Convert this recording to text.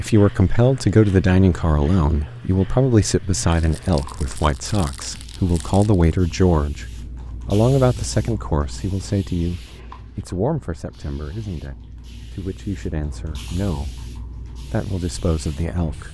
If you are compelled to go to the dining car alone, you will probably sit beside an elk with white socks, who will call the waiter George. Along about the second course, he will say to you, "It's warm for September, isn't it?" To which you should answer, "No." That will dispose of the elk.